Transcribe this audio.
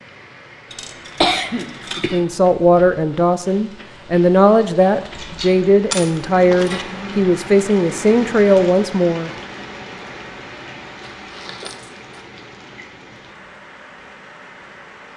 between Saltwater and Dawson, and the knowledge that, jaded and tired, he was facing the same trail once more.